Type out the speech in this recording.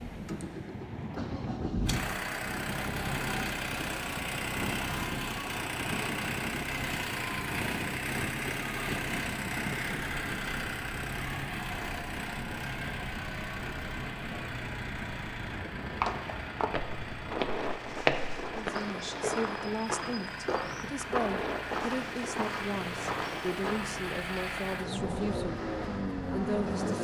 The last minute. It is dead, but it is not wise, with the reason of my father's refusal, and though his